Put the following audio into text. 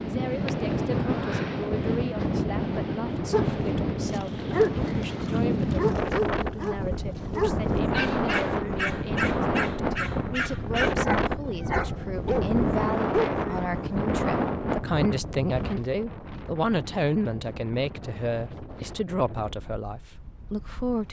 Zeri was Dexter brought his embroidery on his lap and laughed softly to himself at the impish enjoyment of the little narrative, which sent every nerve through the unending throat to tell. We took ropes and pulleys, which proved invaluable on our canoe trip. The kindest thing I can do, the one atonement I can make to her, is to drop out of her life. Look forward